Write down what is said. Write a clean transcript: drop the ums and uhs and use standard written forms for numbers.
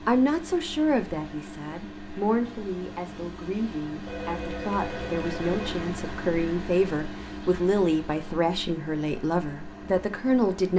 "I'm not so sure of that," he said, mournfully as though grieving at the thought that there was no chance of currying favor with Lily by thrashing her late lover. That the Colonel did